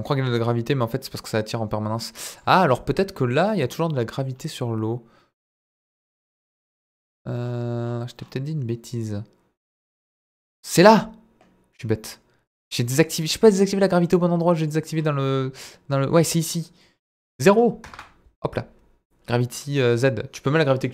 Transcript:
On croit qu'il y a de la gravité, mais en fait, c'est parce que ça attire en permanence. Ah, alors peut-être que là, il y a toujours de la gravité sur l'eau. Je t'ai peut-être dit une bêtise. C'est là! Je suis bête. J'ai désactivé... Je sais pas désactiver la gravité au bon endroit, j'ai désactivé dans le... Ouais, c'est ici. 0! Hop là. Gravity Z. Tu peux mettre la gravité